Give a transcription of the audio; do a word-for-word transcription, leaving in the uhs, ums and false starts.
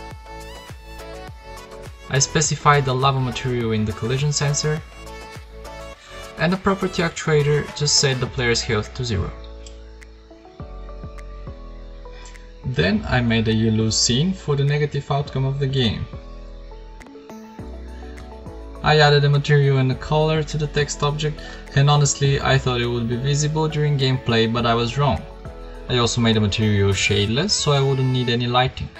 I specified the lava material in the collision sensor, and the property actuator just set the player's health to zero. Then I made a you lose scene for the negative outcome of the game. I added a material and a color to the text object, and honestly I thought it would be visible during gameplay, but I was wrong. I also made the material shadeless so I wouldn't need any lighting.